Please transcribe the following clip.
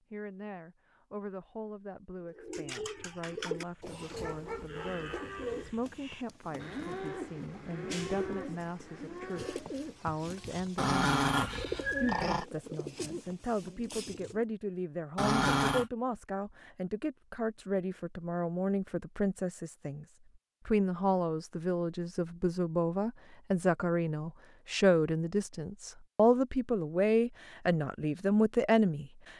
here and there, over the whole of that blue expanse, to right and left of the forest and the road, smoking campfires could be seen, and indefinite masses of troops, ours and theirs. You drop this nonsense and tell the people to get ready to leave their homes and to go to Moscow, and to get carts ready for tomorrow morning for the princess's things. Between the hollows, the villages of Bezubova and Zakharino showed in the distance. All the people away, and not leave them with the enemy.